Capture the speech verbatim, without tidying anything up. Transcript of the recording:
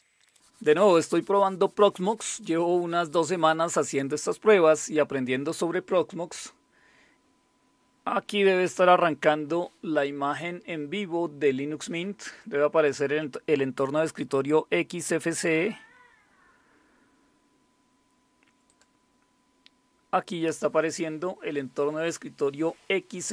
De nuevo, estoy probando Proxmox. Llevo unas dos semanas haciendo estas pruebas y aprendiendo sobre Proxmox. Aquí debe estar arrancando la imagen en vivo de Linux Mint. Debe aparecer el, el entorno de escritorio X F C E. Aquí ya está apareciendo el entorno de escritorio X F C E.